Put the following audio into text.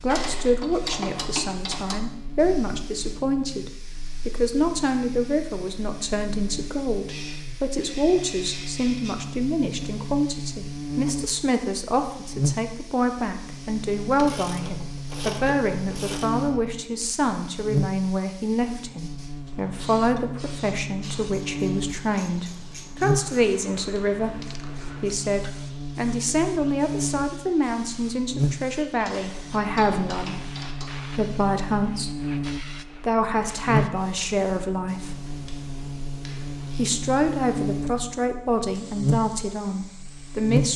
Gluck stood watching it for some time, very much disappointed, because not only the river was not turned into gold, but its waters seemed much diminished in quantity. Mr. Smithers offered to take the boy back and do well by him, averring that the father wished his son to remain where he left him, and follow the profession to which he was trained. "Cast these into the river," he said, "and descend on the other side of the mountains into the Treasure Valley." "I have none," replied Hans. "Thou hast had thy share of life." He strode over the prostrate body and darted on. The mist